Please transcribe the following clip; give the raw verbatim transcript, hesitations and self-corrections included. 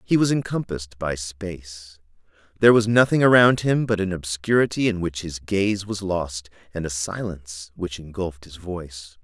He was encompassed by space. There was nothing around him but an obscurity in which his gaze was lost, and a silence which engulfed his voice.